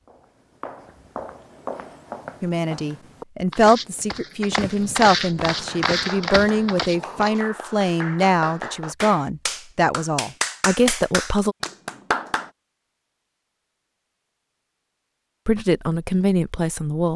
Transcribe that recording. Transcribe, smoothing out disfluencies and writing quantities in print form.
humanity, and felt the secret fusion of himself in Bathsheba to be burning with a finer flame now that she was gone. That was all. I guess that what puzzled printed it on a convenient place on the wall.